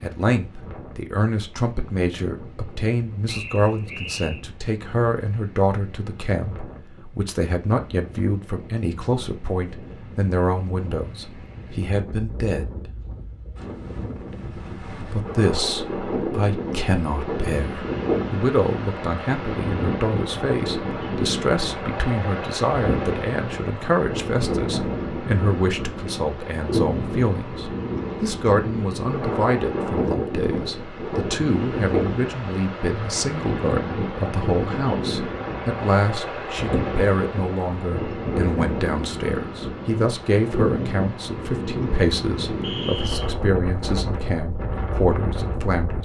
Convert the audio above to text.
At length, the earnest trumpet major obtained Mrs. Garland's consent to take her and her daughter to the camp, which they had not yet viewed from any closer point than their own windows. He had been dead. But this I cannot bear. The widow looked unhappily in her daughter's face, distressed between her desire that Anne should encourage Festus and her wish to consult Anne's own feelings. This garden was undivided from Lovedays, the two having originally been a single garden of the whole house. At last she could bear it no longer, and went downstairs. He thus gave her accounts in 15 paces of his experiences in camp, quarters, and Flanders.